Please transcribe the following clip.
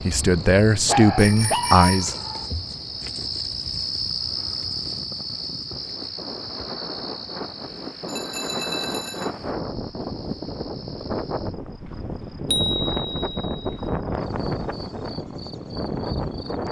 He stood there, stooping, eyes.